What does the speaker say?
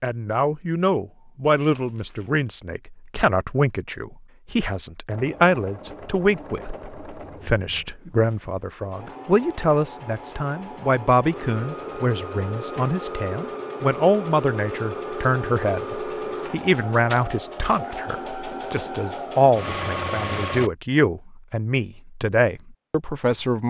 And now you know why little Mr. Greensnake cannot wink at you. He hasn't any eyelids to wink with," finished Grandfather Frog. Will you tell us next time why Bobby Coon wears rings on his tail? When Old Mother Nature turned her head, he even ran out his tongue at her, just as all the Snake family do at you and me today. Professor of